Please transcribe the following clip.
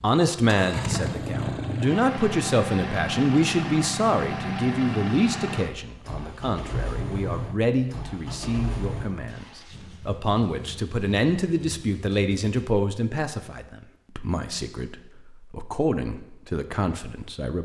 "Honest man," said the Count, "do not put yourself in a passion. We should be sorry to give you the least occasion. On the contrary, we are ready to receive your commands." Upon which, to put an end to the dispute, the ladies interposed and pacified them. My secret, according to the confidence I